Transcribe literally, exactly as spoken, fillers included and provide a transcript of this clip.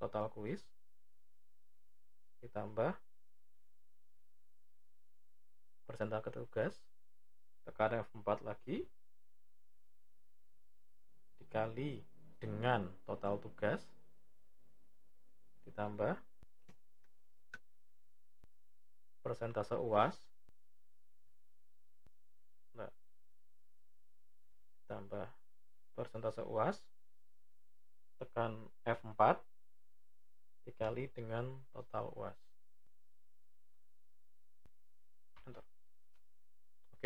total quiz ditambah persentase tugas, tekan F empat lagi, dikali dengan total tugas, ditambah persentase U A S, nah, ditambah persentase U A S, tekan F empat, dikali dengan total U A S. Enter.